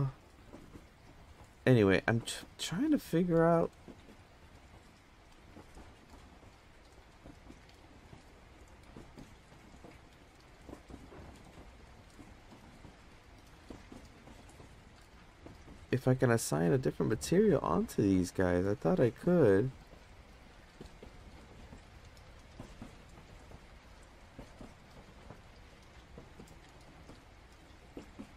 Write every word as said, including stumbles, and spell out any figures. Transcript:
Anyway, I'm t trying to figure out. If I can assign a different material onto these guys. I thought I could.